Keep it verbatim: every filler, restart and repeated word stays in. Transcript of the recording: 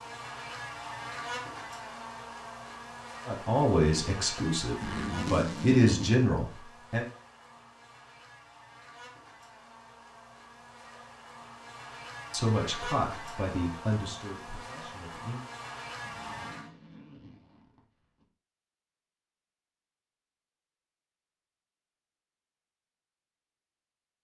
Not always exclusive, but it is general. And so much caught by the undisturbed possession of ink.